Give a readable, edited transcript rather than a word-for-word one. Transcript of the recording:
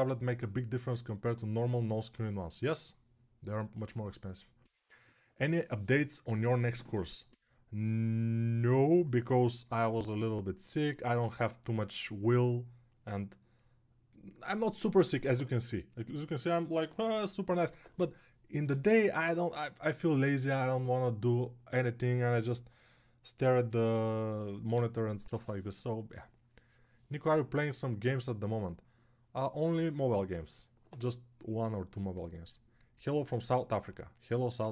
tablet make a big difference compared to normal no-screen ones? Yes, they are much more expensive. Any updates on your next course? No, because I was a little bit sick. I don't have too much will, and I'm not super sick, as you can see. As you can see, I'm like super nice. But in the day, I feel lazy. I don't want to do anything, and I just stare at the monitor and stuff like this. So yeah. Nico, are you playing some games at the moment? Only mobile games. Just 1 or 2 mobile games. Hello from South Africa. Hello, South